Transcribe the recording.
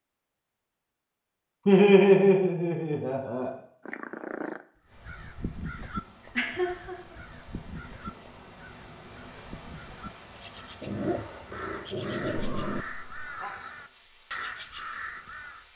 (no speech)